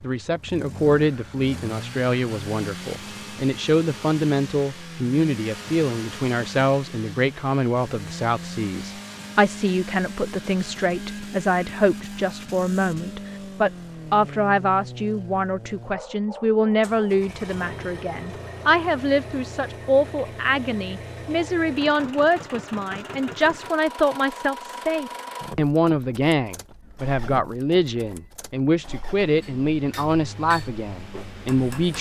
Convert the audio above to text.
The reception accorded the fleet in Australia was wonderful, and it showed the fundamental community of feeling between ourselves and the great Commonwealth of the South Seas. I see you cannot put the thing straight, as I had hoped just for a moment, but after I have asked you 1 or 2 questions, we will never allude to the matter again. I have lived through such awful agony. Misery beyond words was mine, and just when I thought myself safe. And one of the gang, but have got religion, and wish to quit it and lead an honest life again, and will be